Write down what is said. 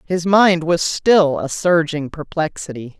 His mind was still a surging perplexity.